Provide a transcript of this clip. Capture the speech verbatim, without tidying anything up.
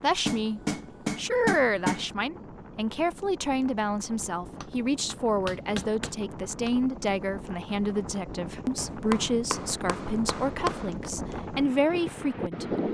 That's me. Sure, that's mine. And carefully trying to balance himself, he reached forward as though to take the stained dagger from the hand of the detective. Brooches, scarf pins, or cufflinks, and very frequent